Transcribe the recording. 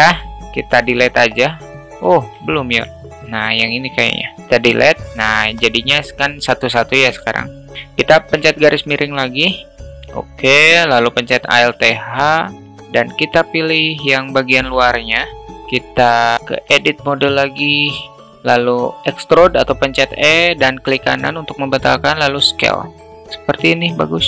kita delete aja. Oh, belum ya. Nah, yang ini kayaknya kita delete. Nah, jadinya kan satu-satu ya sekarang. Kita pencet garis miring lagi. Oke, lalu pencet ALTH dan kita pilih yang bagian luarnya. Kita ke edit mode lagi, lalu extrude atau pencet E dan klik kanan untuk membatalkan, lalu scale. Seperti ini, bagus.